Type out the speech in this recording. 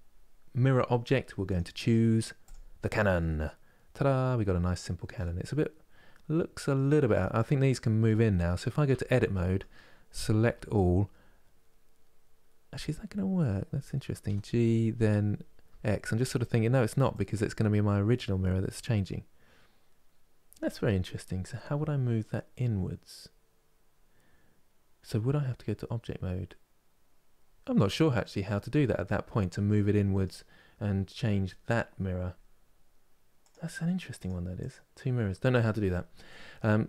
mirror object, we're going to choose the cannon. Ta-da, we got a nice simple cannon. It's looks a little bit out. I think these can move in now. So if I go to edit mode, select all. Actually, is that going to work? That's interesting. G, then X. I'm just sort of thinking, no, it's not, because it's going to be my original mirror that's changing. That's very interesting. So how would I move that inwards? So would I have to go to object mode? I'm not sure actually how to do that at that point, to move it inwards and change that mirror. That's an interesting one, that is. 2 mirrors. Don't know how to do that.